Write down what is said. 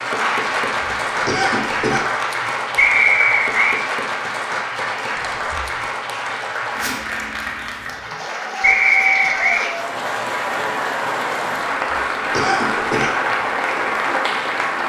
(no speech)